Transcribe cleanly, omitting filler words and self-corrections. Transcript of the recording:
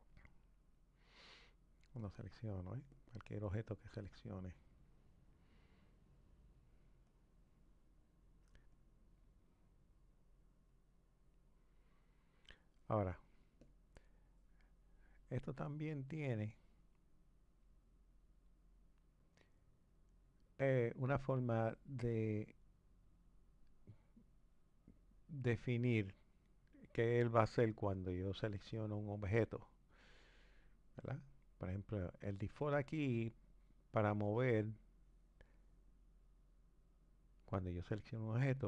Cuando selecciono, cualquier objeto que seleccione. Ahora, esto también tiene una forma de definir qué él va a hacer cuando yo selecciono un objeto, ¿verdad? Por ejemplo, el default aquí para mover, cuando yo selecciono un objeto,